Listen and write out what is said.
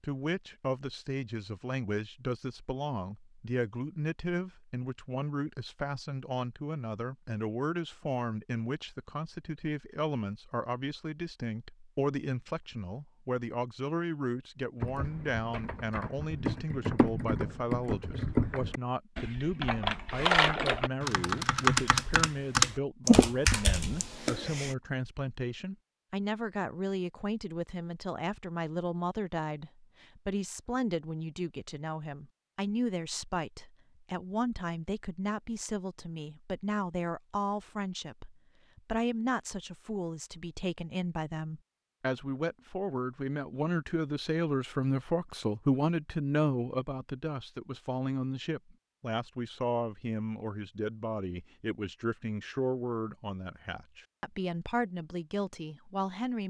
To which of the stages of language does this belong? The agglutinative, in which one root is fastened on to another, and a word is formed in which the constitutive elements are obviously distinct, or the inflectional, where the auxiliary roots get worn down and are only distinguishable by the philologist? Was not the Nubian island of Meru, with its pyramids built by red men, a similar transplantation? I never got really acquainted with him until after my little mother died, but he's splendid when you do get to know him. I knew their spite. At one time they could not be civil to me, but now they are all friendship. But I am not such a fool as to be taken in by them. As we went forward, we met one or two of the sailors from the forecastle who wanted to know about the dust that was falling on the ship. Last we saw of him or his dead body, it was drifting shoreward on that hatch. Not be unpardonably guilty, while Henry